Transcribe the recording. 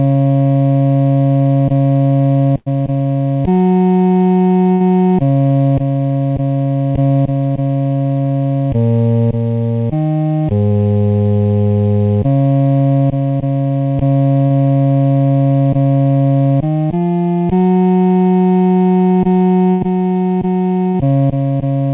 (no speech)